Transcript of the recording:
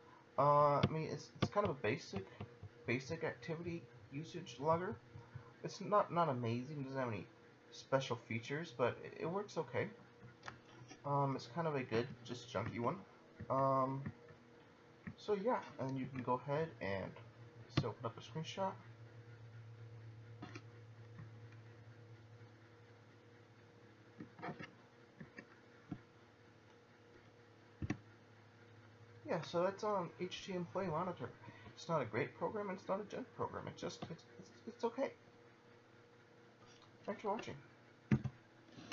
I mean, it's kind of a basic activity usage logger. It's not amazing. It doesn't have any special features, but it works okay. It's kind of a good, just junky one. So yeah, and you can go ahead and just open up a screenshot. Yeah, so that's HT Employee Monitor. It's not a great program, and it's not a junk program. It's okay. Thanks for watching.